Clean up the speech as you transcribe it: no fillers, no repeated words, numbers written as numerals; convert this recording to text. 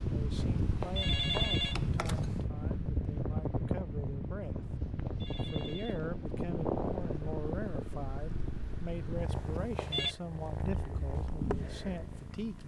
They seem playing false from time to time, but they might recover their breath. For the air, becoming more and more rarefied, made respiration somewhat difficult and the ascent fatiguing.